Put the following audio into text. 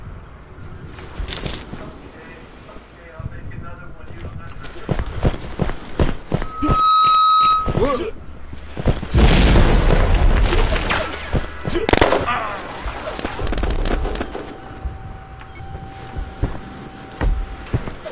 (no speech)